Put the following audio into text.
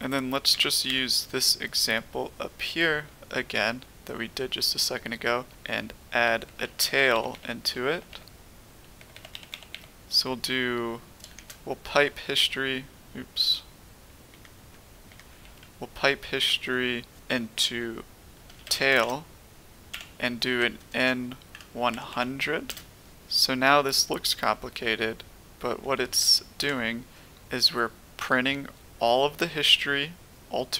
And then let's just use this example up here again that we did just a second ago and add a tail into it. So we'll pipe history, we'll pipe history into tail and do an N100. So now this looks complicated, but what it's doing is we're printing all of the history all